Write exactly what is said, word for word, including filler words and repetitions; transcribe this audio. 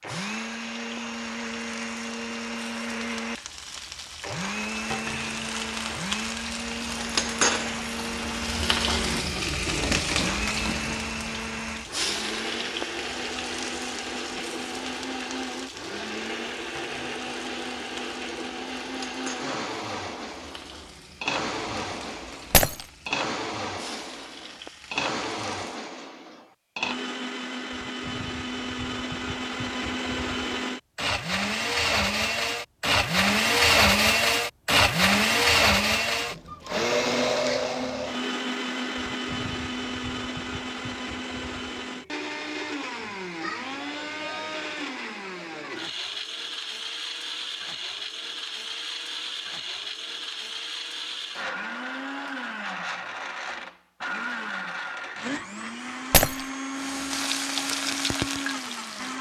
(no speech)